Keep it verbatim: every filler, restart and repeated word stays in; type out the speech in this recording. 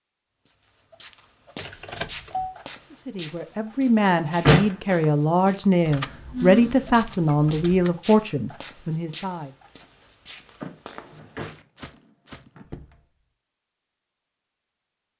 City where every man had need carry a large nail, ready to fasten on the wheel of fortune on his side.